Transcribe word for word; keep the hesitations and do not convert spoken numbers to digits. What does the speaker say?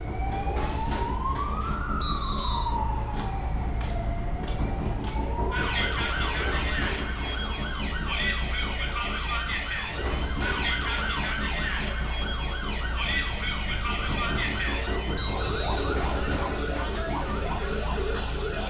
(no speech)